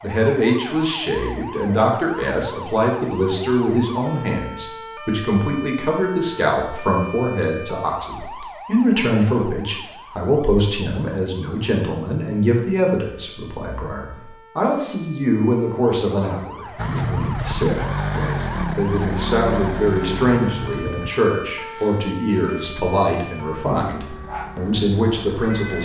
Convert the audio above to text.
The head of H was shaved, and Dr. S applied the blister with his own hands, which completely covered the scalp from forehead to occiput. "In return for which, I will post him as no gentleman and give the evidence," replied Brierly. "I'll see you in the course of an hour," Booth said, rising. It would have sounded very strangely in a church, or to ears polite and refined, in which the principal